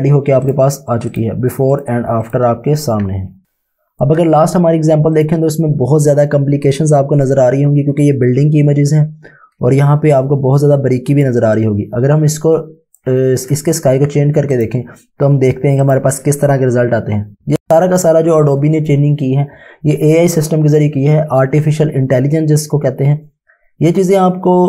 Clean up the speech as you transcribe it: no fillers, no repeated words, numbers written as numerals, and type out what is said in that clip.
Ready होकर आपके पास आ चुकी है, बिफोर एंड आफ्टर आपके सामने है। अब अगर लास्ट हमारी एग्जांपल देखें तो इसमें बहुत ज़्यादा कॉम्प्लिकेशंस आपको नज़र आ रही होंगी, क्योंकि ये बिल्डिंग की इमेजेस हैं और यहाँ पे आपको बहुत ज़्यादा बारीकी भी नज़र आ रही होगी। अगर हम इसके स्काई को चेंज करके देखें तो हम देखते हैं कि हमारे पास किस तरह के रिजल्ट आते हैं। ये सारा का सारा जो एडोबी ने चेंजिंग की है ये AI सिस्टम के ज़रिए की है, आर्टिफिशियल इंटेलिजेंस जिसको कहते हैं। ये चीज़ें आपको